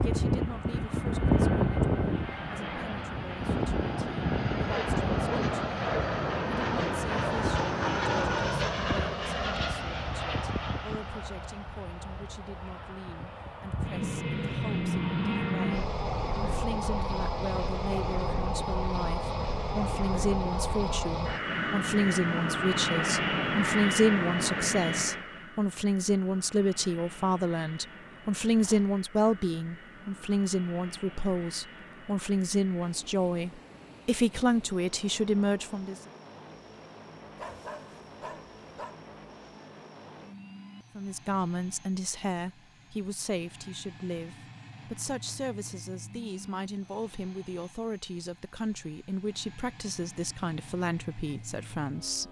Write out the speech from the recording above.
Yet she did not leave a foot of this granite wall, as impenetrable as futurity, without strong scrutiny. He did not see a fissure without introducing the blade of his hunting sword into it, or a projecting point on which he did not lean and press in the hopes it would give way. One flings into that well the labour of one's whole life. One flings in one's fortune. One flings in one's riches. One flings in one's success. One flings in one's liberty or fatherland. One flings in one's well-being. One flings in one's repose. One flings in one's joy. If he clung to it, he should emerge from this from his garments and his hair. He was saved, he should live. But such services as these might involve him with the authorities of the country in which he practices this kind of philanthropy, said Franz.